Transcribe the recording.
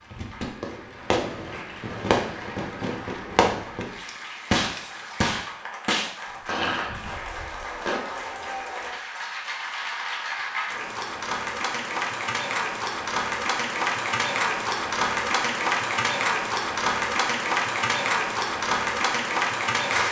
(no speech)